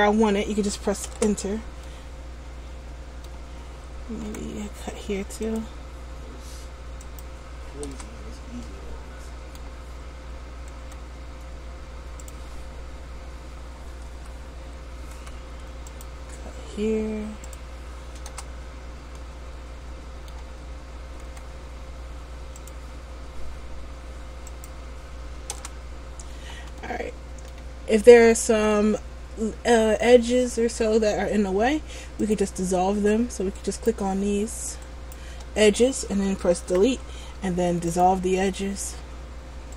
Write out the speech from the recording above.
I want it, you can just press enter. Maybe cut here too. Cut here. Alright. If there are some edges or so that are in the way, we could just dissolve them. So we could just click on these edges and then press delete and then dissolve the edges.